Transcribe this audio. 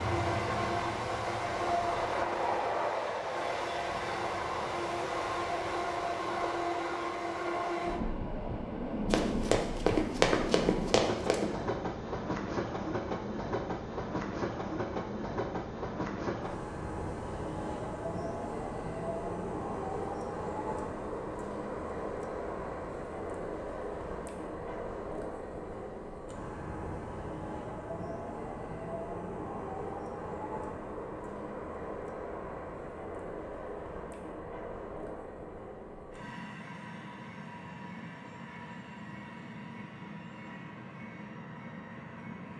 (no speech)